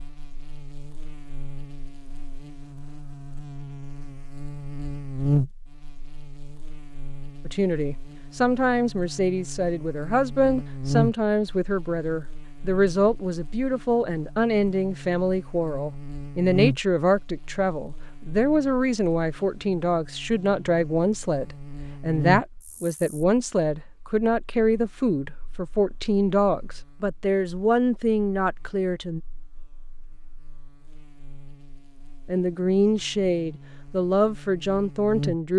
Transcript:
Opportunity. Sometimes Mercedes sided with her husband, sometimes with her brother. The result was a beautiful and unending family quarrel. In the nature of Arctic travel, there was a reason why 14 dogs should not drag one sled, and that was that one sled could not carry the food for 14 dogs. But there's one thing not clear to me. And the green shade, the love for John Thornton drew